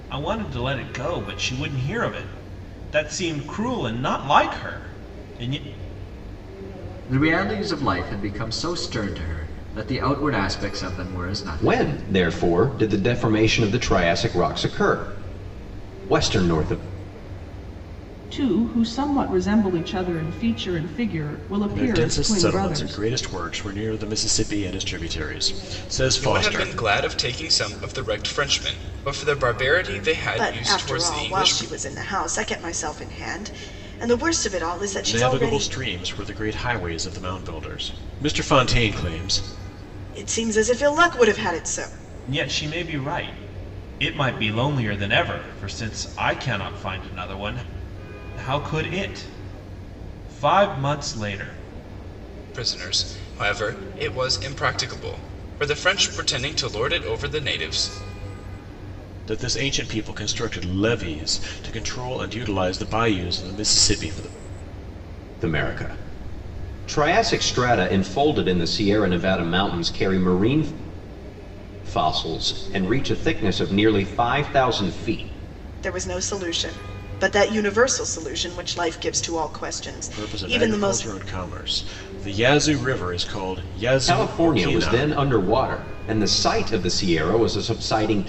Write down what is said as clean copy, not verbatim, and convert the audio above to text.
I wanted to let it go, but she wouldn't hear of it. That seemed cruel and not like her. And yet... The realities of life had become so stern to her that the outward aspects of them were as nothing. When, therefore, did the deformation of the Triassic rocks occur? Western north of... Two, who somewhat resemble each other in feature and figure, will appear as twin brothers. Their densest settlements and greatest works were near the Mississippi and its tributaries, says Foster. They would have been glad of taking some of the wrecked Frenchmen, but for the barbarity they had used towards the English... While she was in the house, I kept myself in hand. And the worst of it all is that she's already... Navigable streams were the great highways of the mound builders. Mr. Fontaine claims... It seems as if ill luck would have had it so. And yet she may be right. It might be lonelier than ever, for since I cannot find another one, how could it? 5 months later. Prisoners. However, it was impracticable, for the French pretending to lord it over the natives. That this ancient people constructed levees to control and utilize the bayous of the Mississippi for the America. Triassic strata enfolded in the Sierra Nevada mountains carry marine fossils and reach a thickness of nearly 5,000 feet. There was no solution, but that universal solution which life gives to all questions, even the most... and commerce. The Yazoo River is called Yazoo. California was then underwater, and the site of the Sierra was a subsiding